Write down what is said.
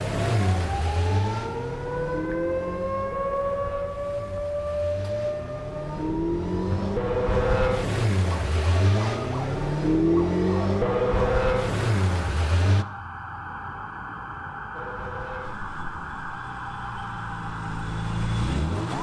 (no speech)